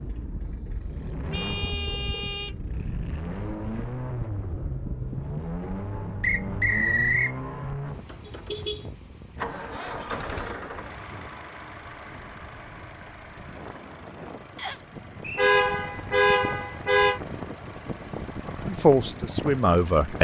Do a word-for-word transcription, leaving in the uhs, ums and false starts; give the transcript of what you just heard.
Forced to swim over.